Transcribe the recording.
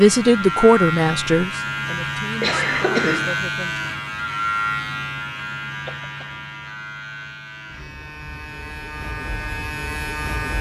visited the quartermasters and obtained the supplies that had been